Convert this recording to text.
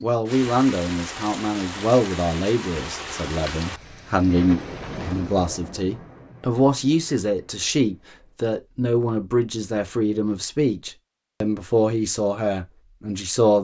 Well, we landowners can't manage well with our labourers, said Levin, handing him a glass of tea. Of what use is it to sheep that no one abridges their freedom of speech? Then before he saw her, and she saw